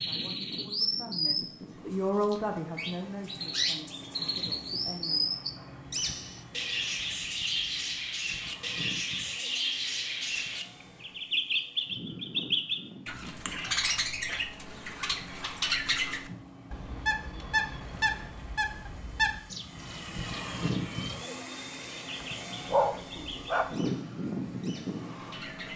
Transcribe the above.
I want you to understand this, that your old daddy has no notice of the fiddle to anyone.